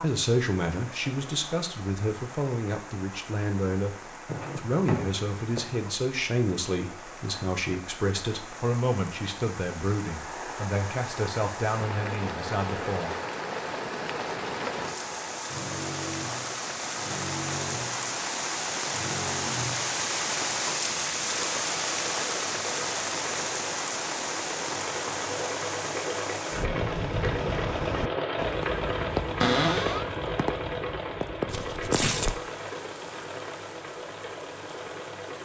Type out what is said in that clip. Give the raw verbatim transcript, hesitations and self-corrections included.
As a social matter, she was disgusted with her for following up the rich landowner, throwing herself at his head so shamelessly, is how she expressed it. For a moment she stood there brooding, and then cast herself down on her knees beside the form.